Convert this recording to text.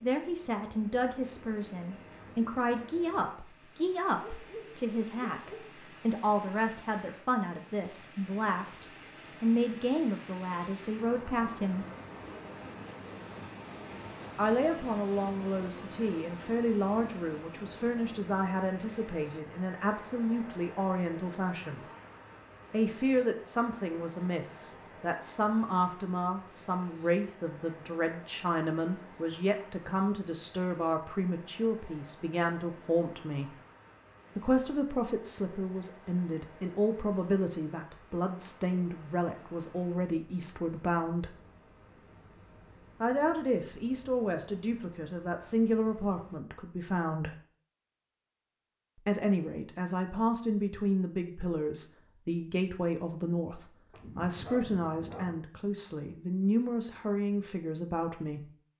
There he sat and dug his spurs in, and cried "Gee up! Gee up!" to his hack, and all the rest had their fun out of this, and laughed, and made game of the lad as they rode past him. I lay upon a long low settee in a fairly large room which was furnished as I had anticipated in an absolutely Oriental fashion. A fear that something was amiss, that some aftermath, some wraith of the dread Chinaman, was yet to come to disturb our premature peace, began to haunt me. The quest of the Prophet's slipper was ended. In all probability that blood-stained relic was already eastward bound. I doubted if, east or west, a duplicate of that singular apartment could be found. At any rate, as I passed in between the big pillars, the gateway of the north, I scrutinized, and closely, the numerous hurrying figures about me.